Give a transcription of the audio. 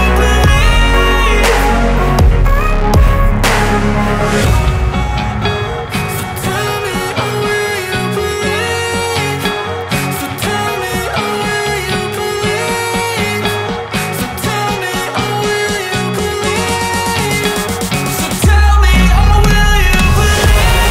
(no speech)